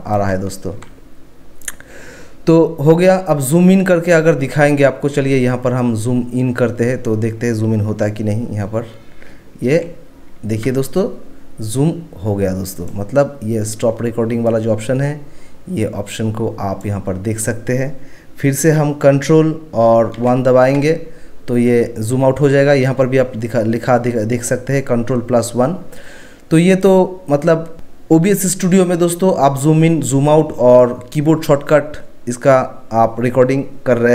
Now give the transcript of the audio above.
आ रहा है दोस्तों। तो हो गया। अब जूम इन करके अगर दिखाएंगे आपको, चलिए यहाँ पर हम जूम इन करते हैं तो देखते हैं जूम इन होता है कि नहीं। यहाँ पर ये देखिए दोस्तों, जूम हो गया दोस्तों। मतलब ये स्टॉप रिकॉर्डिंग वाला जो ऑप्शन है, ये ऑप्शन को आप यहाँ पर देख सकते हैं। फिर से हम कंट्रोल और 1 दबाएंगे तो ये जूम आउट हो जाएगा। यहाँ पर भी आप देख सकते हैं Ctrl+1। तो ये तो मतलब OBS स्टूडियो में दोस्तों आप जूम इन, जूम आउट और कीबोर्ड शॉर्टकट इसका आप रिकॉर्डिंग कर रहे हैं।